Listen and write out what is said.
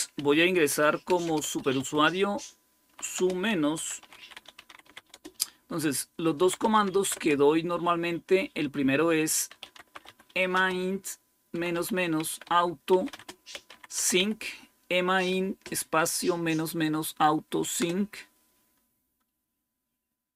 voy a ingresar como superusuario su-. Entonces, los dos comandos que doy normalmente, el primero es emaint --auto sync, emaint espacio -- auto sync.